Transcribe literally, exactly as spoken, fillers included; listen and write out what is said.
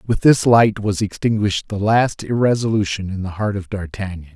With this light was extinguished the last irresolution in the heart of D'Artagnan.